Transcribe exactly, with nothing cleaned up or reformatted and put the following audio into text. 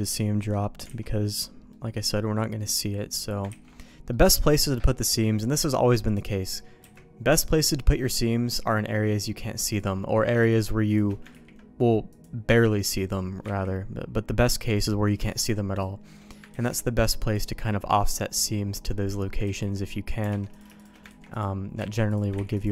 to see them dropped because, like I said, we're not going to see it. So the best places to put the seams, and this has always been the case, best places to put your seams are in areas you can't see them, or areas where you will barely see them, rather. But the best case is where you can't see them at all. And that's the best place to kind of offset seams to those locations if you can. Um, that generally will give you